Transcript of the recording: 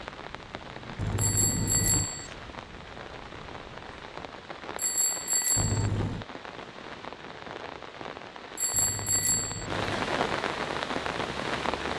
(no speech)